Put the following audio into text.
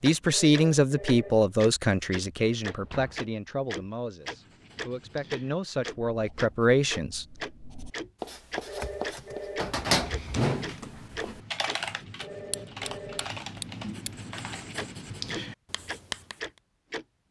These proceedings of the people of those countries occasioned perplexity and trouble to Moses, who expected no such warlike preparations.